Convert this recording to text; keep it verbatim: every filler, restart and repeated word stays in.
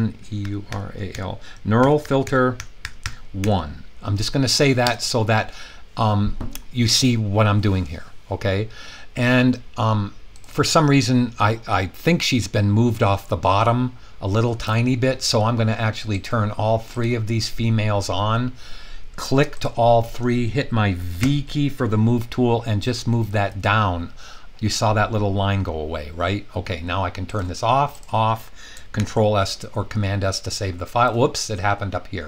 E U R A L. Neural filter one. I'm just going to say that so that um, you see what I'm doing here, okay? And um, for some reason, I, I think she's been moved off the bottom a little tiny bit, so I'm going to actually turn all three of these females on. Click to all three, hit my V key for the move tool, and just move that down. You saw that little line go away, right? Okay, now I can turn this off, off, Control S to, or Command S to save the file. Whoops, it happened up here.